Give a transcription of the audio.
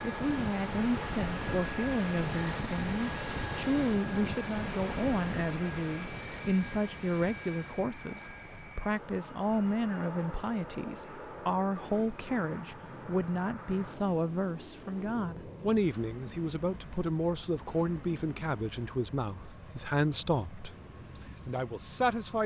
If we had any sense or feeling of these things, surely we should not go on as we do, in such irregular courses, practise all manner of impieties, our whole carriage would not be so averse from God. One evening, as he was about to put a morsel of corned beef and cabbage into his mouth, his hand stopped. "And I will satisfy